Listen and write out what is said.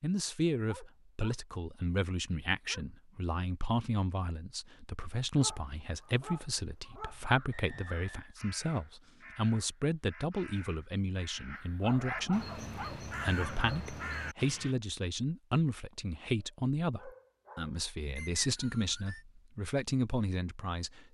In the sphere of political and revolutionary action, relying partly on violence, the professional spy has every facility to fabricate the very facts themselves, and will spread the double evil of emulation in one direction, and of panic, hasty legislation, unreflecting hate on the other. Atmosphere. The Assistant Commissioner, reflecting upon his enterprise,